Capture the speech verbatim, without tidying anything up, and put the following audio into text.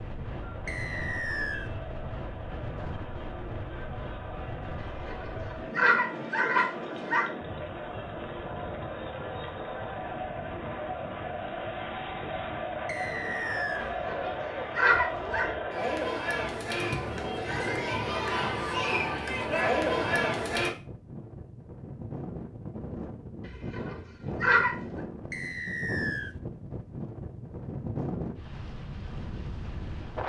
(no speech)